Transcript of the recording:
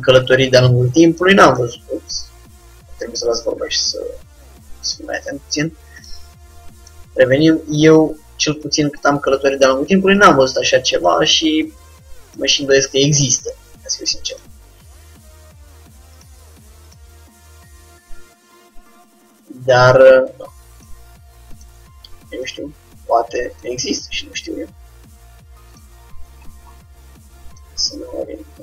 călătorit de-a lungul timpului, n-am văzut. Trebuie să las vorba și să fiu mai atent puțin. Revenim, eu, cel puțin cât am călătorit de-a lungul timpului, n-am văzut așa ceva și mă și îndoiesc că există, ca să fiu sincer. Dar, eu știu, poate există și nu știu eu. Să nu